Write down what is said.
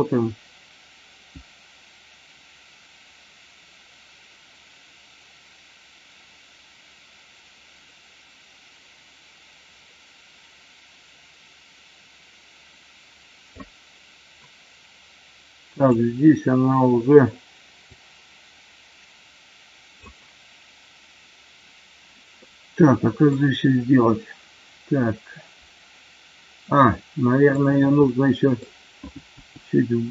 Смотрим. Так, здесь она уже так, а как же еще сделать? Так, наверное, нужно еще чуть